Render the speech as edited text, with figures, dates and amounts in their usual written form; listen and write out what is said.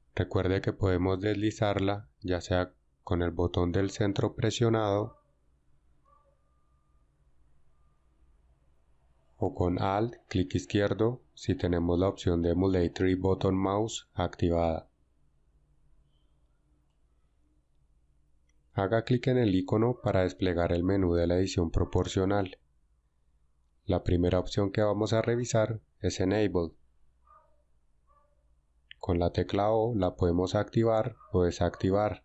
Recuerde que podemos deslizarla ya sea con el botón del centro presionado o con Alt, clic izquierdo si tenemos la opción de Emulate 3 Button Mouse activada. Haga clic en el icono para desplegar el menú de la edición proporcional. La primera opción que vamos a revisar es Enable. Con la tecla O la podemos activar o desactivar.